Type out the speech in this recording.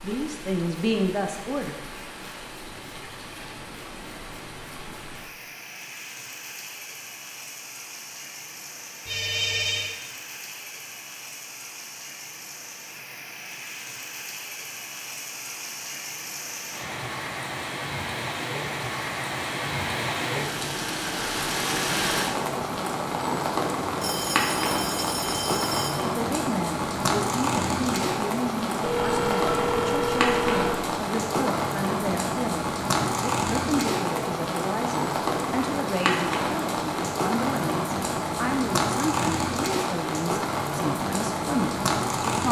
These things being thus ordered,